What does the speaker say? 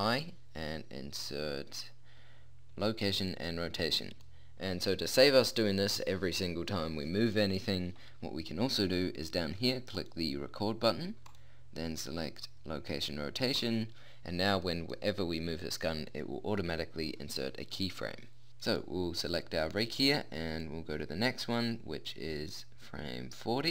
and insert location and rotation. And so to save us doing this every single time we move anything, what we can also do is down here click the record button, then select location rotation, and now whenever we move this gun it will automatically insert a keyframe. So we'll select our rig here and we'll go to the next one, which is frame 40.